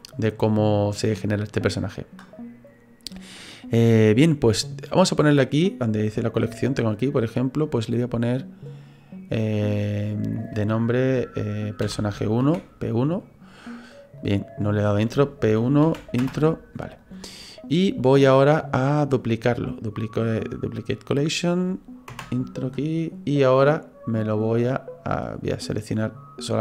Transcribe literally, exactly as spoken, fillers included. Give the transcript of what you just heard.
de cómo se genera este personaje. Eh, bien, pues vamos a ponerle aquí, donde dice la colección, tengo aquí, por ejemplo, pues le voy a poner eh, de nombre eh, personaje uno, P uno. Bien, no le he dado intro, P uno, intro, vale. Y voy ahora a duplicarlo, Duplicate, duplicate collection, intro aquí, y ahora me lo voy a, a, voy a seleccionar solamente